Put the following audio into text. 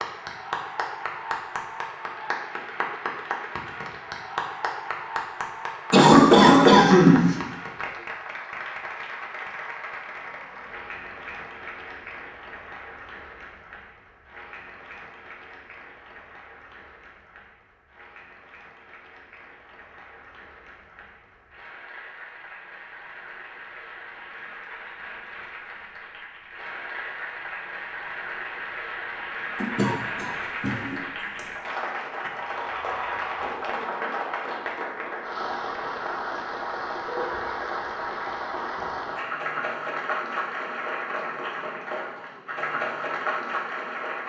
(no speech)